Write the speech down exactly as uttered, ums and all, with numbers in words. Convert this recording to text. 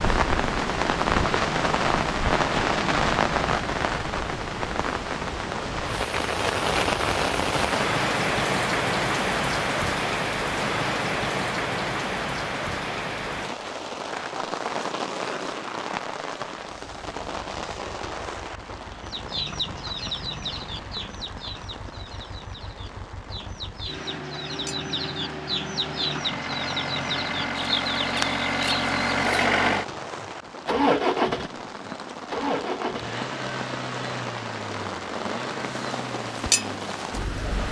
(no speech)